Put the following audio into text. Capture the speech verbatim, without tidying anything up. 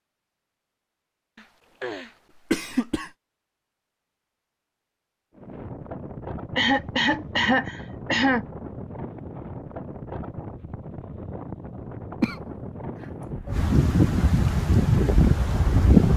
(no speech)